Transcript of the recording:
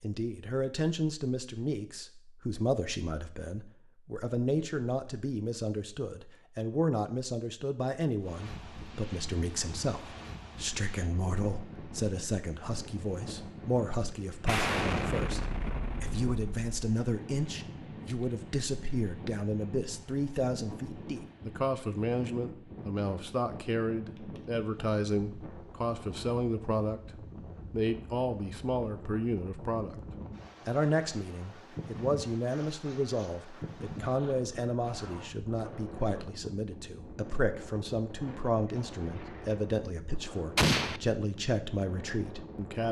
Indeed, her attentions to Mr. Meeks, whose mother she might have been, were of a nature not to be misunderstood, and were not misunderstood by anyone but Mr. Meeks himself. "Stricken mortal," said a second husky voice, more husky if possible than the first. "If you had advanced another inch, you would have disappeared down an abyss 3,000 feet deep." The cost of management, amount of stock carried, advertising, cost of selling the product, may all be smaller per unit of product. At our next meeting, it was unanimously resolved that Conway's animosity should not be quietly submitted to. A prick from some two-pronged instrument, evidently a pitchfork, gently checked my retreat.